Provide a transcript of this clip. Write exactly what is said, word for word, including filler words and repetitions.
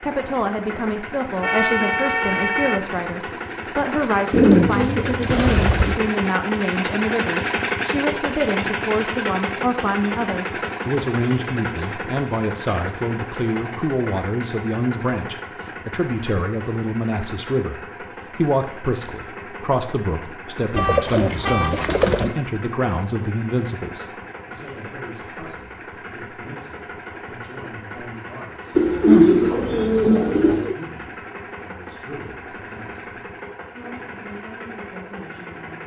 Capitola had become as skillful as she had first been a fearless rider, but her rides were confined to the domains between the mountain range and the river. She was forbidden to ford the one or climb the other. It was arranged neatly, and by its side flowed the clear, cool waters of Young's Branch, a tributary of the Little Manassas River. He walked briskly, crossed the brook, stepping from stone to stone, and entered the grounds of the Invincibles. Zilla Harry's cousin, Dick Mason, had joined the Home Guards. He was driven as an expert.